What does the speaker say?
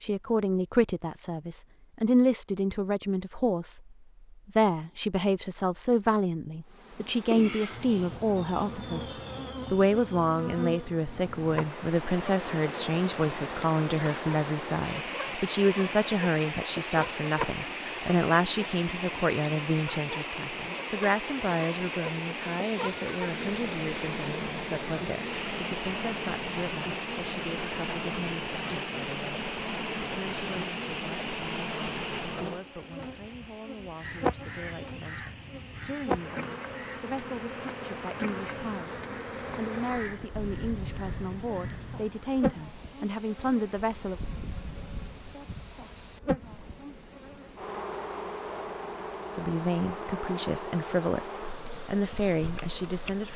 She accordingly quitted that service and enlisted into a regiment of horse. There she behaved herself so valiantly that she gained the esteem of all her officers. The way was long and lay through a thick wood, where the princess heard strange voices calling to her from every side, but she was in such a hurry that she stopped for nothing, and at last she came to the courtyard of the enchanter's castle. The grass and briars were growing as high as if it were 100 years since anyone had set foot there, but the princess got through at last, for she gave herself a good many scratches where they went. And then she went into a dark, gloomy hall, where there was but one tiny hole in the wall through which the daylight could enter. During the night, the vessel was captured by English pirates, and as Mary was the only English person on board, they detained her, and having plundered the vessel of to be vain, capricious, and frivolous, and the fairy, as she descended